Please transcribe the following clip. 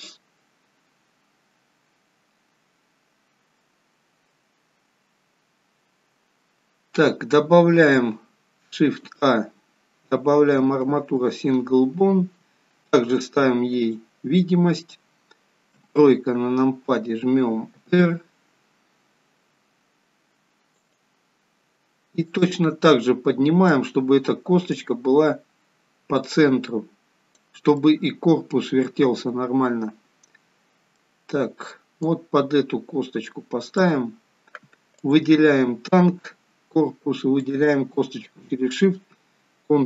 Так, добавляем Shift-A, добавляем арматура Single Bond, также ставим ей видимость, тройка на нампаде, жмем R. И точно так же поднимаем, чтобы эта косточка была по центру, чтобы и корпус вертелся нормально. Так, вот под эту косточку поставим, выделяем танк, корпус, выделяем косточку через Shift,